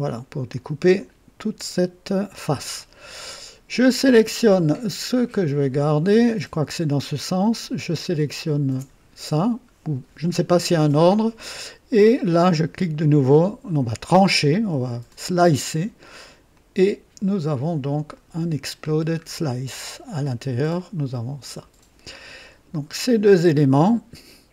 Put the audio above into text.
Voilà, pour découper toute cette face. Je sélectionne ce que je vais garder, je crois que c'est dans ce sens, je sélectionne ça, ou je ne sais pas s'il y a un ordre, et là je clique de nouveau, on va trancher, on va slicer, et nous avons donc un exploded slice. À l'intérieur, nous avons ça. Donc ces deux éléments,